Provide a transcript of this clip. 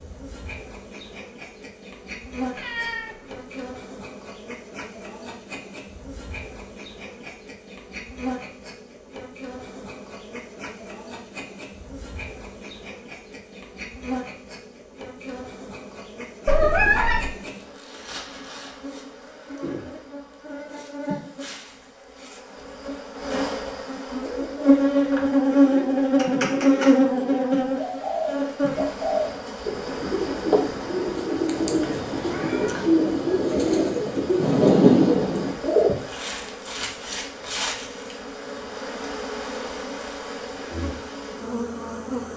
(no speech)